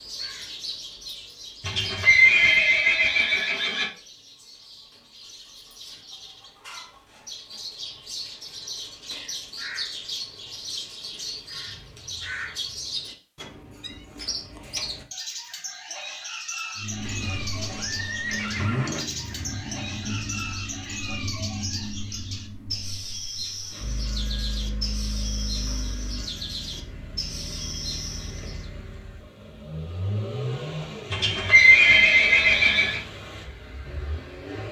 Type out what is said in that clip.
(no speech)